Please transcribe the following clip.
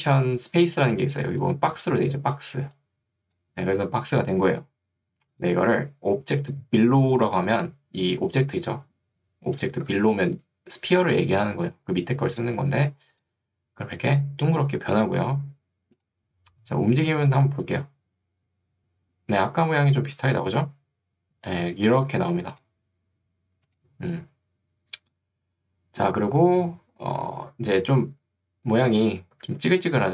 옵션 스페이스라는 게 있어요. 여기 보면 박스로 되어 있죠. 박스. 네, 그래서 박스가 된 거예요. 네, 이거를 오브젝트 빌로우라고 하면 이 오브젝트죠. 오브젝트 빌로우면 스피어를 얘기하는 거예요. 그 밑에 걸 쓰는 건데, 그럼 이렇게 둥그렇게 변하고요. 자, 움직이면 한번 볼게요. 네, 아까 모양이 좀 비슷하게 나오죠? 네, 이렇게 나옵니다. 자, 그리고 이제 좀 모양이 좀 찌글찌글하죠.